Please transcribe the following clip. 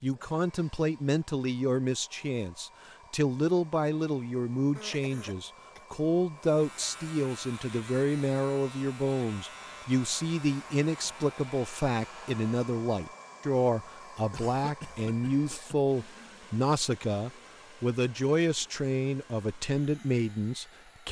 You contemplate mentally your mischance, till little by little your mood changes. Cold doubt steals into the very marrow of your bones. You see the inexplicable fact in another light. Or a black and youthful Nausicaa with a joyous train of attendant maidens